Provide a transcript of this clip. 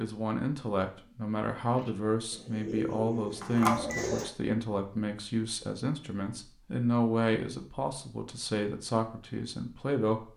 is one intellect, no matter how diverse may be all those things of which the intellect makes use as instruments. In no way is it possible to say that Socrates and Plato